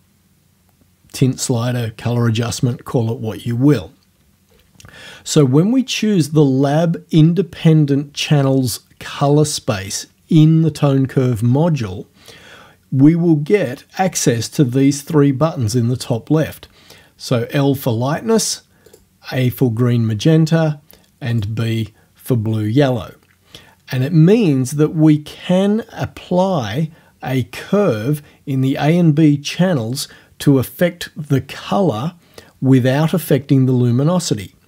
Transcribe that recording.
tint slider, color adjustment, call it what you will. So when we choose the Lab Independent Channels color space in the Tone Curve module, we will get access to these three buttons in the top left. So L for lightness, A for green magenta, and B for blue yellow. And it means that we can apply a curve in the A and B channels to affect the color without affecting the luminosity.